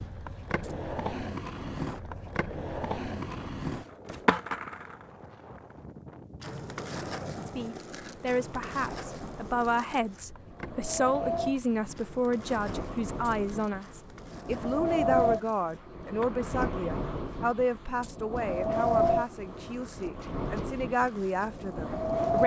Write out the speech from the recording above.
See, there is perhaps, above our heads, a soul accusing us before a judge whose eye is on us. If Lule thou regard, and Orbisaglia, how they have passed away, and how are passing Chiusi and Sinigagli after them.